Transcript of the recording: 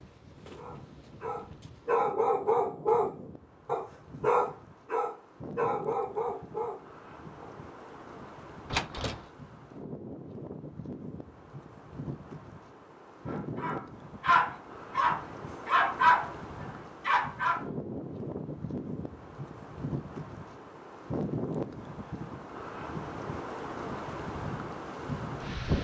(no speech)